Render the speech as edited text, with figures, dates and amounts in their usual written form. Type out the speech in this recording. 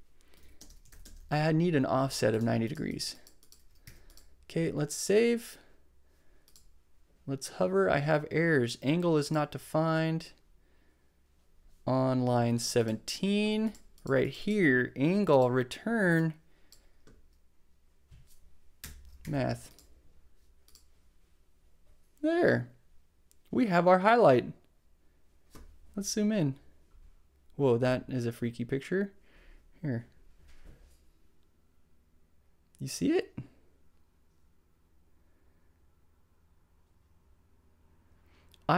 I need an offset of 90 degrees. Okay, let's save. Let's hover. I have errors. Angle is not defined on line 17. Right here, angle return math. There. We have our highlight. Let's zoom in. Whoa, that is a freaky picture. Here. You see it?